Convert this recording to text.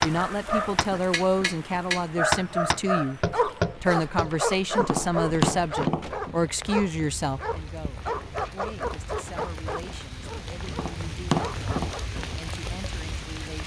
Do not let people tell their woes and catalog their symptoms to you. Turn the conversation to some other subject, or excuse yourself and go. Wait is to sever relations with everything you do, and to enter into relations